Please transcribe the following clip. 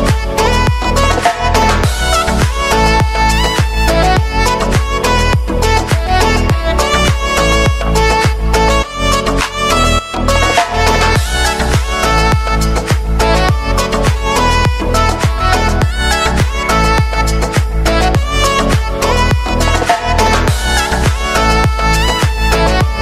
(no speech)